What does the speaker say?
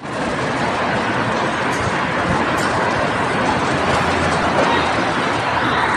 (no speech)